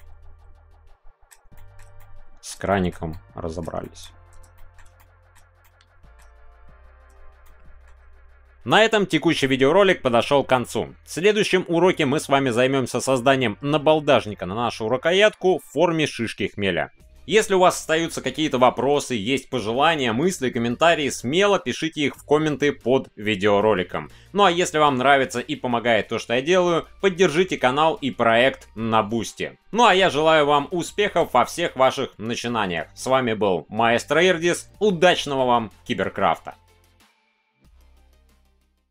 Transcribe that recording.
С краником разобрались. На этом текущий видеоролик подошел к концу. В следующем уроке мы с вами займемся созданием набалдажника на нашу рукоятку в форме шишки хмеля. Если у вас остаются какие-то вопросы, есть пожелания, мысли, комментарии, смело пишите их в комменты под видеороликом. Ну а если вам нравится и помогает то, что я делаю, поддержите канал и проект на Бусти. Ну а я желаю вам успехов во всех ваших начинаниях. С вами был Маэстро Ирдис. Удачного вам киберкрафта!